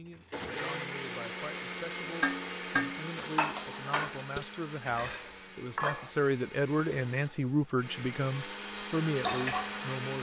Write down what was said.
convenience, dominated by quite respectable and eminently economical master of the house, it was necessary that Edward and Nancy Rufford should become, for me at least, no more